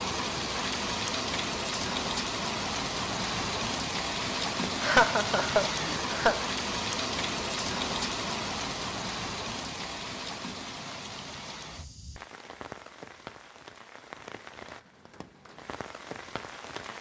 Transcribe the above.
(no speech)